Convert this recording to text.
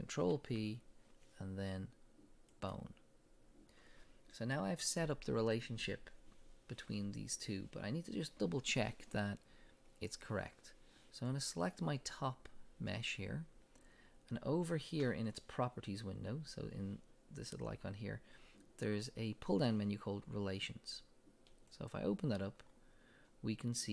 Control P, and then bone. So now I've set up the relationship between these two, but I need to just double check that it's correct. So I'm going to select my top mesh here, and over here in its properties window, so in this little icon here, there's a pull down menu called Relations. So if I open that up, we can see